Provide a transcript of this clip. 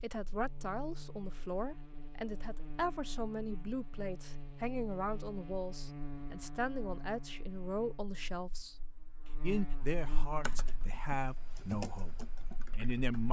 It had red tiles on the floor, and it had ever so many blue plates hanging around on the walls and standing on edge in a row on the shelves. In their hearts they have no hope, and in their